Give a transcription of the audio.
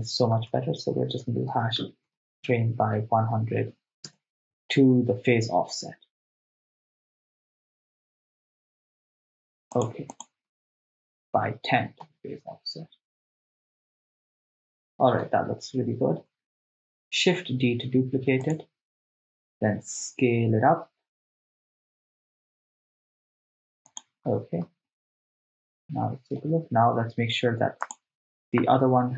It's so much better. So we're just going to do hash train by 100 to the phase offset. Okay, by 10 phase offset. All right, that looks really good. Shift D to duplicate it, then scale it up. Okay, now let's take a look. Now let's make sure that the other one